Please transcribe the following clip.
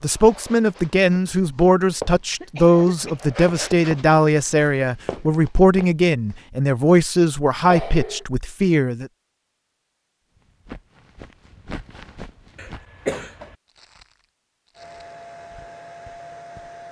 The spokesmen of the Gens whose borders touched those of the devastated Dalias area were reporting again, and their voices were high-pitched with fear that